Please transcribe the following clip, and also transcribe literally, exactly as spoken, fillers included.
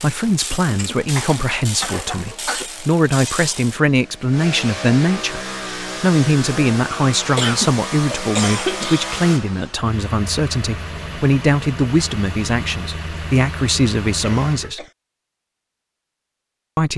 My friend's plans were incomprehensible to me, nor had I pressed him for any explanation of their nature, knowing him to be in that high-strung and somewhat irritable mood which claimed him at times of uncertainty, when he doubted the wisdom of his actions, the accuracies of his surmises.